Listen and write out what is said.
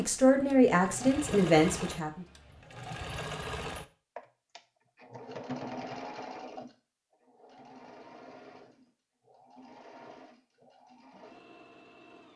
Extraordinary accidents and events which happen.